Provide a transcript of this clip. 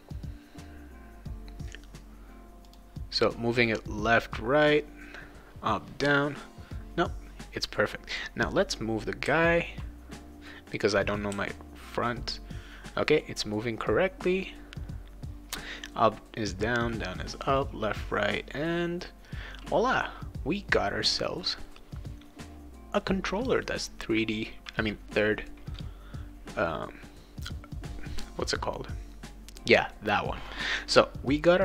So moving it left, right, up, down. Nope, it's perfect. Now let's move the guy because I don't know my front. Okay, it's moving correctly. Up is down, down is up, left, right, and voila, we got ourselves a controller that's third, what's it called? Yeah, that one. So we got